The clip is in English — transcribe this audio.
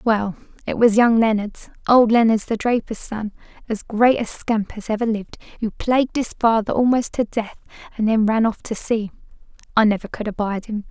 Well, it was young Leonards, old Leonards the draper's son, as great a scamp as ever lived, who plagued his father almost to death and then ran off to sea. I never could abide him.